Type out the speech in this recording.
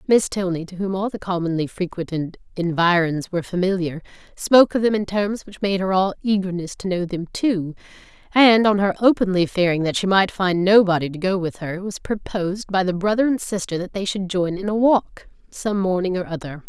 Miss Tilney, to whom all the commonly frequented environs were familiar, spoke of them in terms which made her all eagerness to know them too, and, on her openly fearing that she might find nobody to go with her, it was proposed by the brother and sister that they should join in a walk, some morning or other,